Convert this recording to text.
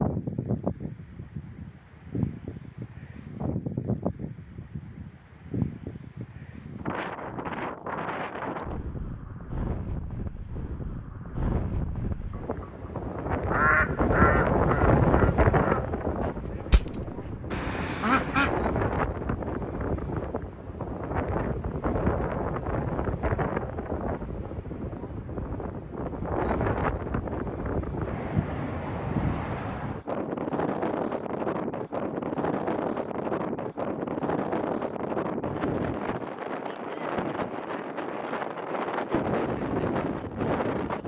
(no speech)